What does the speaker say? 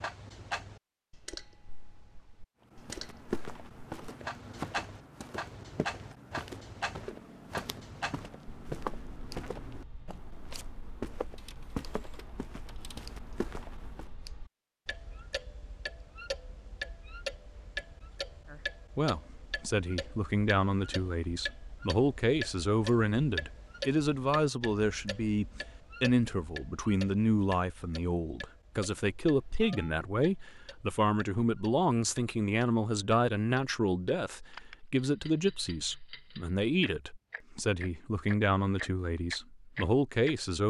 Well, said he, looking down on the two ladies, the whole case is over and ended. It is advisable there should be an interval between the new life and the old, because if they kill a pig in that way, the farmer to whom it belongs, thinking the animal has died a natural death, gives it to the gypsies, and they eat it, said he, looking down on the two ladies. The whole case is over.